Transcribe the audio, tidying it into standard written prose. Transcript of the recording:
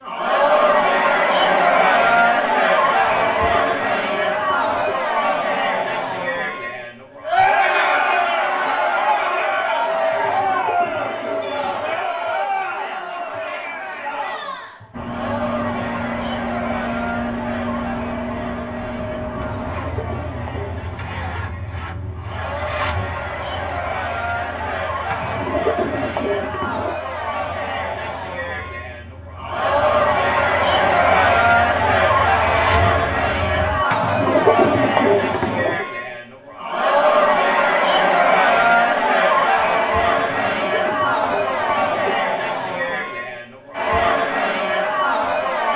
Yeah, no problem. Yeah, no problem. Yeah, no problem. Yeah, no problem.